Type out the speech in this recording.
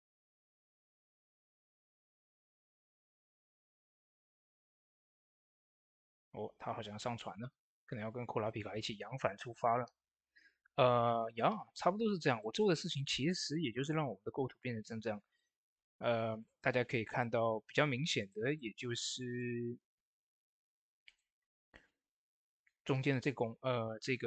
哦，他好像上船了，可能要跟库拉皮卡一起扬帆出发了。差不多是这样。我做的事情其实也就是让我们的构图变成这样。大家可以看到比较明显的，也就是中间的这个